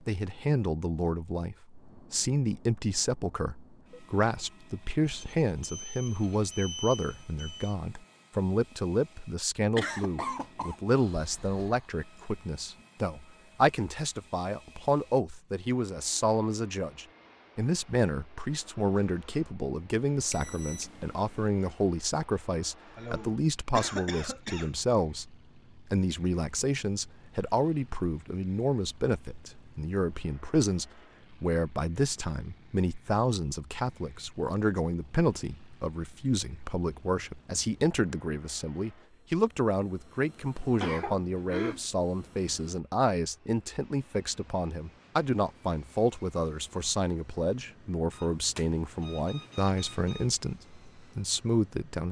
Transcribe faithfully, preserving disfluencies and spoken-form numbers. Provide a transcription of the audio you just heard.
They had handled the Lord of Life, seen the empty sepulchre, grasped the pierced hands of him who was their brother and their God. From lip to lip, the scandal flew, with little less than electric quickness. No, I can testify upon oath that he was as solemn as a judge. In this manner, priests were rendered capable of giving the sacraments and offering the holy sacrifice at the least possible risk to themselves, and these relaxations had already proved of enormous benefit in the European prisons, where by this time many thousands of Catholics were undergoing the penalty of refusing public worship. As he entered the grave assembly, he looked around with great composure upon the array of solemn faces and eyes intently fixed upon him. I do not find fault with others for signing a pledge, nor for abstaining from wine. The eyes for an instant, and smoothed it down